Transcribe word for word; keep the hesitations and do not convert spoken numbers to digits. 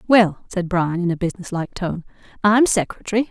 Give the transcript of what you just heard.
"Well," said Brian in a businesslike tone, "I'm secretary,